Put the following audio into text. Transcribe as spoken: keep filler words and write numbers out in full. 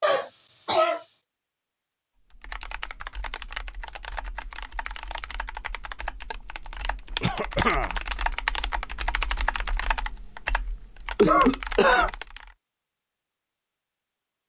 (no speech)